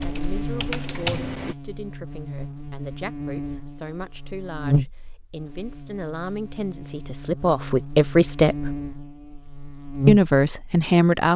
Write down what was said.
and the miserable sword persisted in tripping her, and the jackboots, so much too large, evinced an alarming tendency to slip off with every step. Universe and hammered out